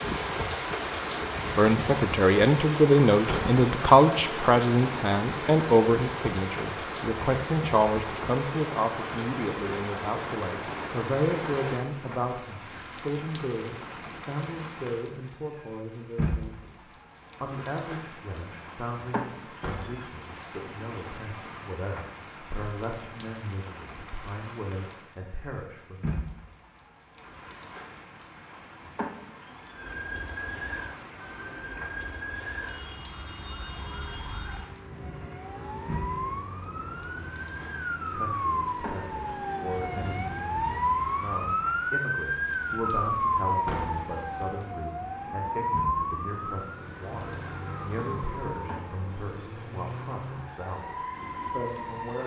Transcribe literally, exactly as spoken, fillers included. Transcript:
Burns' secretary entered with a note into the college president's hand and over his signature, requesting Chalmers to come to his office immediately and without delay. Purveyor grew again about him, golden girl, founding of day and four corners in their thing. On the average way, founding and reaching, but no offense whatever, there are left men miserable, pine away, and perish for them. Immigrants who were bound to California by the southern route and ignorant of the near presence of water, nearly perished from thirst while crossing the valley. But from where